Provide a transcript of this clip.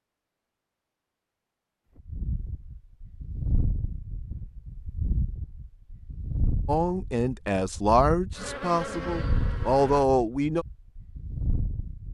Long and as large as possible, although we know